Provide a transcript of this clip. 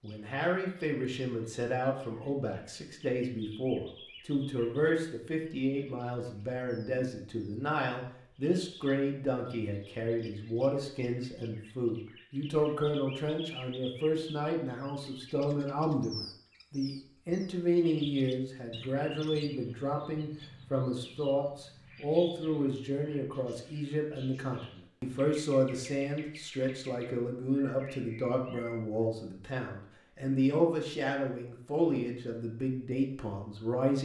When Harry Fabersham had set out from Obak 6 days before to traverse the 58 miles of barren desert to the Nile, this gray donkey had carried his water skins and food. You told Colonel Trench on your first night in the House of Stone in Omdurman. The intervening years had gradually been dropping from his thoughts all through his journey across Egypt and the continent. He first saw the sand stretched like a lagoon up to the dark brown walls of the town, and the overshadowing foliage of the big date palms rising